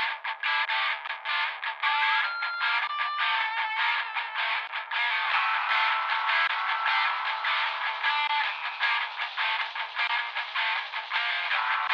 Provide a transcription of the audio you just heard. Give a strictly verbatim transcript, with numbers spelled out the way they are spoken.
(no speech)